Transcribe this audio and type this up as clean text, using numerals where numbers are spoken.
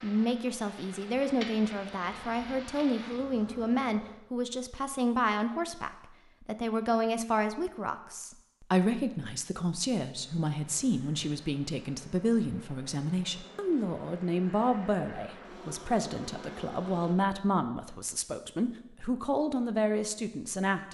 Make yourself easy. There is no danger of that, for I heard Tony hallooing to a man who was just passing by on horseback, that they were going as far as Wick Rocks. I recognized the concierge whom I had seen when she was being taken to the pavilion for examination. A lord named Bob Burleigh was president of the club, while Matt Monmouth was the spokesman, who called on the various students and actors